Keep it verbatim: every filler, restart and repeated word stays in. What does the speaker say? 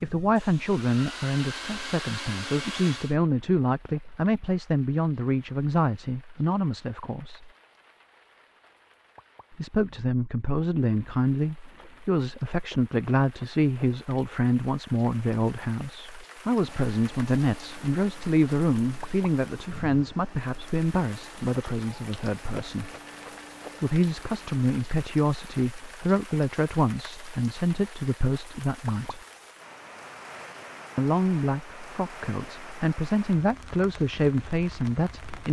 If the wife and children are in distressed circumstances, which seems to be only too likely, I may place them beyond the reach of anxiety, anonymously of course. He spoke to them composedly and kindly. He was affectionately glad to see his old friend once more in their old house. I was present when they met, and rose to leave the room, feeling that the two friends might perhaps be embarrassed by the presence of a third person. With his customary impetuosity, he wrote the letter at once, and sent it to the post that night. A long black frock coat, and presenting that closely shaven face and that